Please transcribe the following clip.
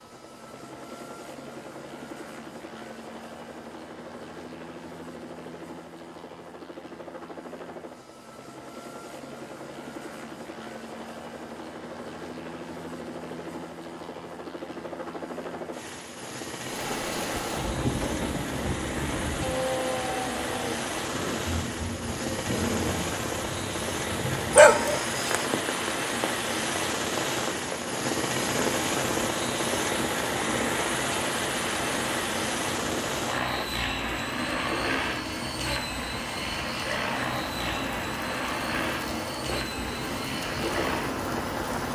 (no speech)